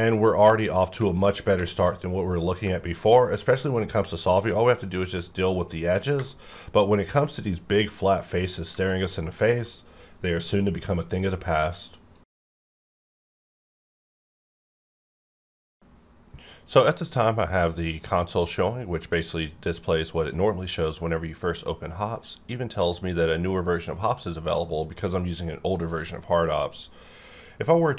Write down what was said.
And we're already off to a much better start than what we were looking at before, especially when it comes to solving. All we have to do is just deal with the edges. But when it comes to these big flat faces staring us in the face, they are soon to become a thing of the past. So at this time I have the console showing, which basically displays what it normally shows whenever you first open Hops. Even tells me that a newer version of Hops is available because I'm using an older version of Hardops. If I were